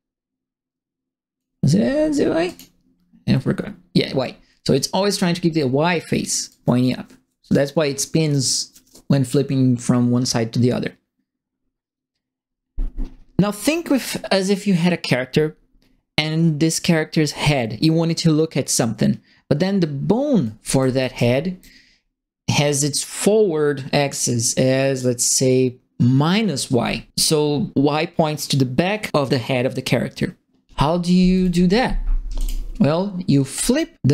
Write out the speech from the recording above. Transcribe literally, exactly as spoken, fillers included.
Is it Y? I forgot. Yeah, Y. So it's always trying to keep the Y face pointing up. So that's why it spins when flipping from one side to the other. Now think with as if you had a character and this character's head, you wanted to look at something, but then the bone for that head has its forward axis as, let's say, minus Y. So Y points to the back of the head of the character. How do you do that? Well, you flip the